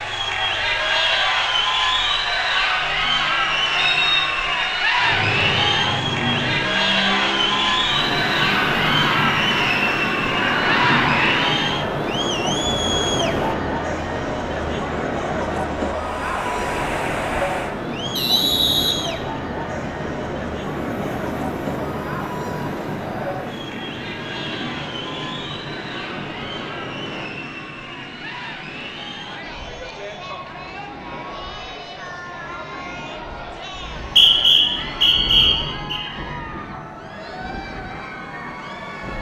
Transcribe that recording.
(no speech)